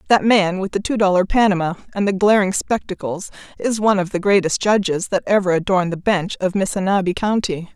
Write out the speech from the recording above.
That man with the $2 Panama and the glaring spectacles is one of the greatest judges that ever adorned the bench of Missinaba County.